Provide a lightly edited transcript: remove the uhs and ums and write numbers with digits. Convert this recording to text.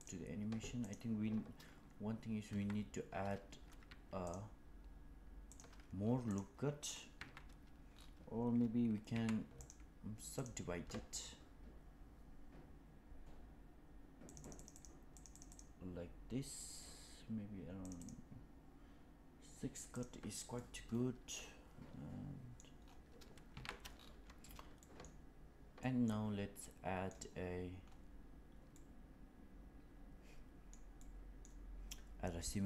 to the animation. I think one thing is we need to add more loop cut, or maybe we can subdivide it like this. Maybe around 6 cut is quite good. And now let's add a